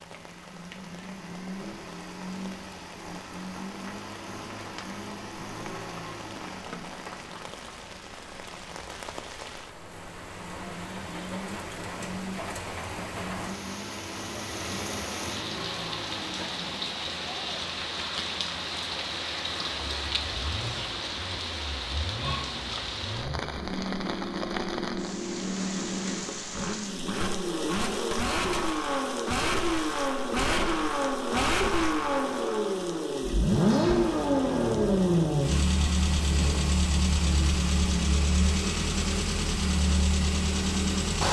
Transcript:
(no speech)